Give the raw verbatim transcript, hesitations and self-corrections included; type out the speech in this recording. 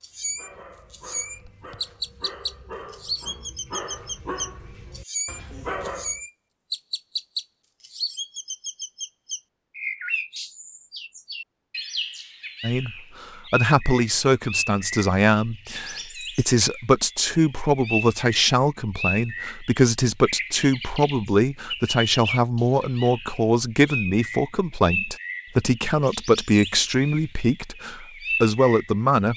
Unhappily circumstanced as I am, it is but too probable that I shall complain, because it is but too probably that I shall have more and more cause given me for complaint, that he cannot but be extremely piqued, as well at the manner